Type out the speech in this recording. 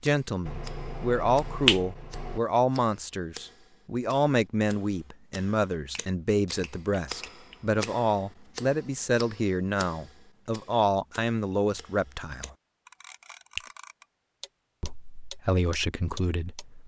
Gentlemen, we're all cruel, we're all monsters. We all make men weep, and mothers, and babes at the breast. But of all, let it be settled here now, of all, I am the lowest reptile. Alyosha concluded.